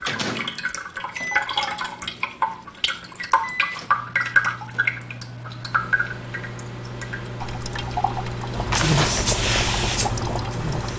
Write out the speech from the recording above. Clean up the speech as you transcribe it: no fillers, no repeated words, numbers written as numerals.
Yes.